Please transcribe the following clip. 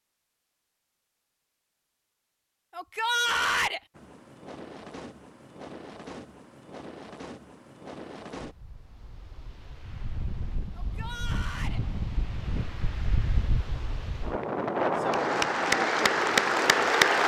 Oh, God! Oh, God!